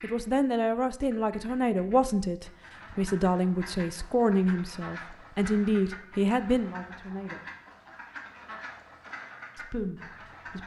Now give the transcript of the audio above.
It was then that I rushed in like a tornado, wasn't it? Mr. Darling would say, scorning himself. And indeed, he had been like a tornado. Spoon. His